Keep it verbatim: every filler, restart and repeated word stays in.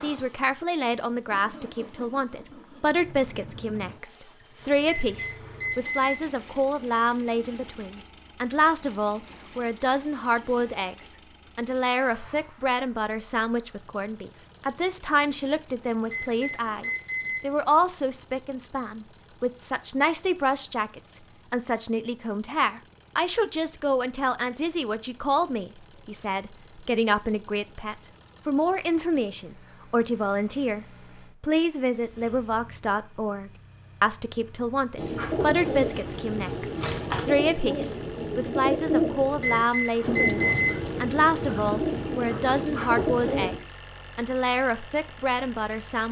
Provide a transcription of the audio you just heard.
These were carefully laid on the grass to keep till wanted. Buttered biscuits came next, three apiece, with slices of cold lamb laid in between, and last of all were a dozen hard-boiled eggs, and a layer of thick bread and butter sandwiched with corned beef. At this time she looked at them with pleased eyes. They were all so spick and span, with such nicely brushed jackets and such neatly combed hair. "I shall just go and tell Aunt Izzie what you called me," he said, getting up in a great pet. For more information or to volunteer, please visit LibriVox dot org. Asked to keep till wanted. Buttered biscuits came next, three apiece, with slices of cold lamb laid in between, and last of all were a dozen hard-boiled eggs, and a layer of thick bread and butter sandwiched